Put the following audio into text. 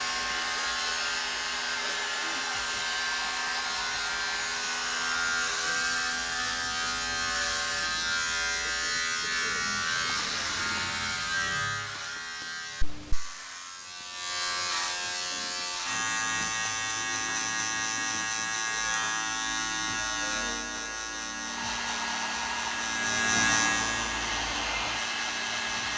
(no speech)